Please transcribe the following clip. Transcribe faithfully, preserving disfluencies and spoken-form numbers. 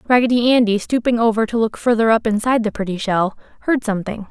Raggedy Andy, stooping over to look further up inside the pretty shell, heard something.